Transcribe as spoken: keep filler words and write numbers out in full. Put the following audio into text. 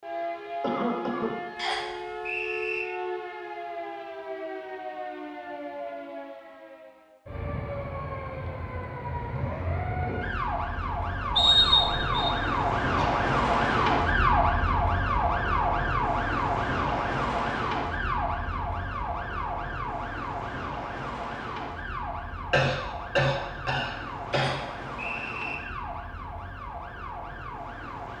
(no speech)